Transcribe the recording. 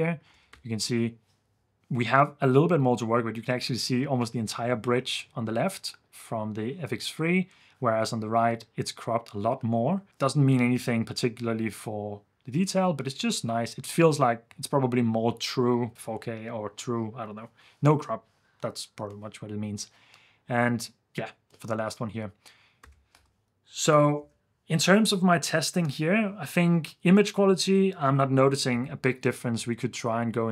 here, you can see we have a little bit more to work with. You can actually see almost the entire bridge on the left from the FX3, whereas on the right, it's cropped a lot more. Doesn't mean anything particularly for the detail, but it's just nice. It feels like it's probably more true 4K or true, I don't know, no crop. That's pretty much what it means. And yeah, for the last one here. So in terms of my testing here, I think image quality, I'm not noticing a big difference. We could try and go